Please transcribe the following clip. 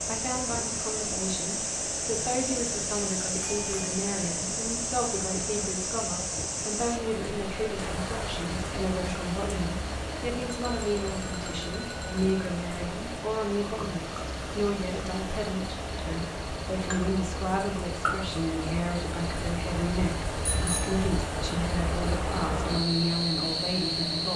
I found by this conversation that though he was the son of a great Hebrew grammarian, who himself a great Hebrew scholar, and though he was in a treatise construction and a rhetorical volume, yet he was not a mere mathematician, a mere grammarian, or a mere botanist, nor yet a dull pedant, with an indescribable expression in the hair of the back of her head and neck, and skin that she had had all the past among the young and old ladies of the